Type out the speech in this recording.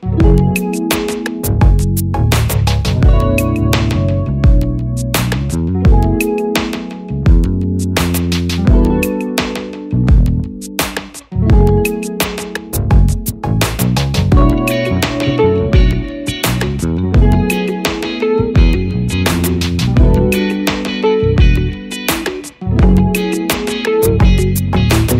(no speech)